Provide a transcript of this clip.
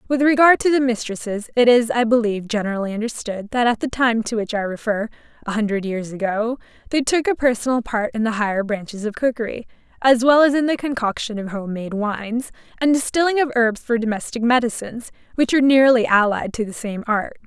With regard to the mistresses, it is, I believe, generally understood that at the time to which I refer, 100 years ago, they took a personal part in the higher branches of cookery, as well as in the concoction of homemade wines, and distilling of herbs for domestic medicines, which are nearly allied to the same art.